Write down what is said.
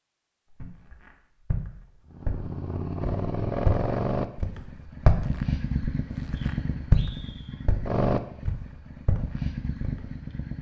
(no speech)